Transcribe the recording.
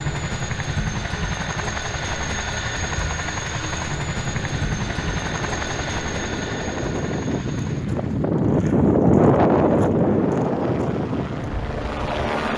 (no speech)